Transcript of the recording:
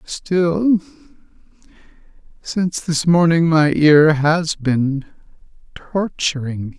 Still, since this morning my ear has been torturing